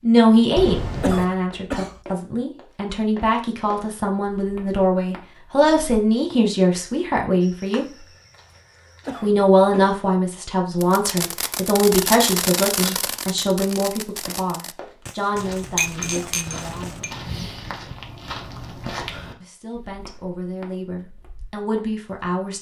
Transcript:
No, he ain't, the man answered pleasantly, and turning back he called to someone within the doorway. Hello, Sydney, here's your sweetheart waiting for you. We know well enough why Mrs. Tubbs wants her. It's only because she's good looking, and she'll bring more people to the bar. John knows that and he lives in the bar. Still bent over their labor, and would be for hours